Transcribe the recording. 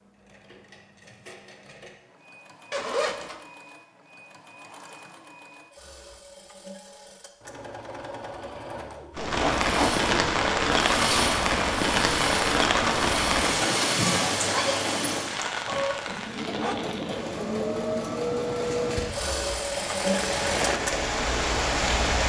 (no speech)